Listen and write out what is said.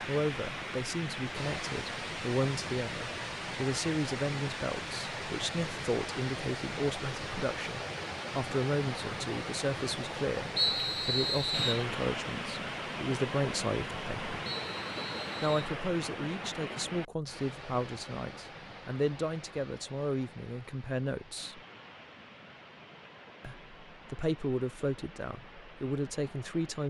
However, they seem to be connected, the one to the other, with a series of endless belts, which Smith thought indicated automatic production. After a moment or two, the surface was clear, but it offered no encouragement. It was the bright side of the paper. Now I propose that we each take a small quantity of the powder tonight, and then dine together tomorrow evening and compare notes. The paper would have floated down. It would have taken 3 times